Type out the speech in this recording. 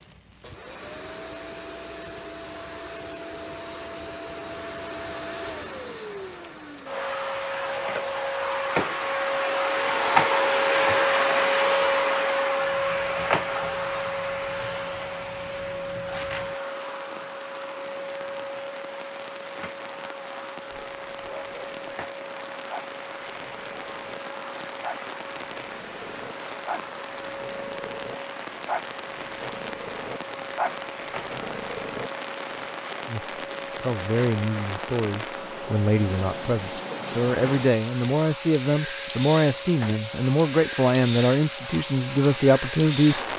Tell very amusing stories when ladies are not present. Sir, every day, and the more I see of them, the more I esteem them, and the more grateful I am that our institutions give us the opportunity